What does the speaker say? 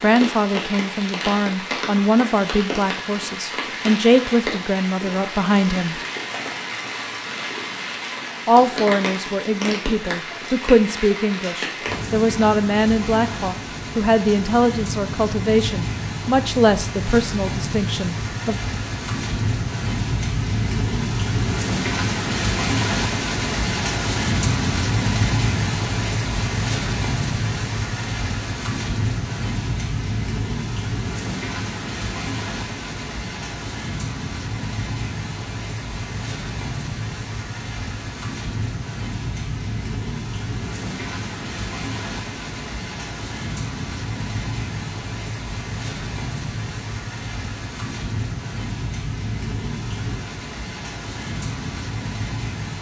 Grandfather came from the barn on one of our big black horses, and Jake lifted Grandmother up behind him. All foreigners were ignorant people who couldn't speak English. There was not a man in Black Hawk who had the intelligence or cultivation, much less the personal distinction of